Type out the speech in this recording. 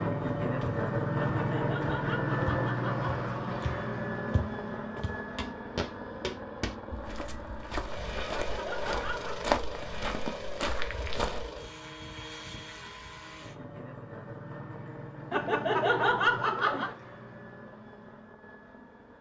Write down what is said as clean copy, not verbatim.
(no speech)